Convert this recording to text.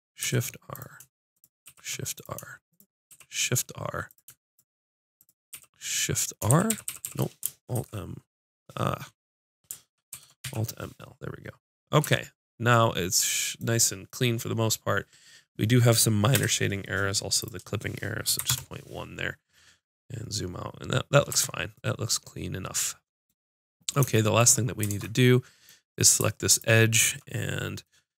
Shift R, Shift R, Shift R, Shift R. Nope. Alt M. Alt ML. There we go. Okay. Now it's nice and clean for the most part. We do have some minor shading errors, also the clipping error. So just 0.1 there and zoom out. And that looks fine. That looks clean enough. Okay. The last thing that we need to do is select this edge and